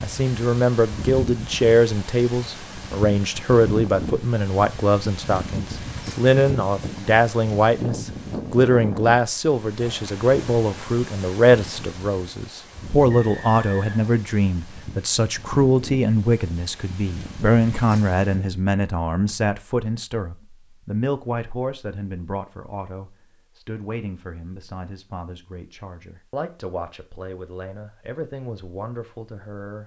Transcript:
I seem to remember gilded chairs and tables, arranged hurriedly by footmen in white gloves and stockings, linen of dazzling whiteness, glittering glass silver dishes, a great bowl of fruit, and the reddest of roses. Poor little Otto had never dreamed that such cruelty and wickedness could be. Baron Conrad and his men-at-arms sat foot in stirrup. The milk-white horse that had been brought for Otto stood waiting for him beside his father's great charger. I liked to watch a play with Lena. Everything was wonderful to her.